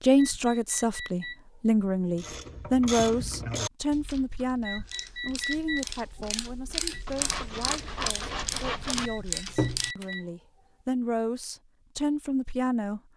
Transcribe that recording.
Jane struggled softly, lingeringly, then rose, turned from the piano, and was leaving the platform when a sudden burst of wild applause broke from the audience. Lingeringly, then rose, turned from the piano,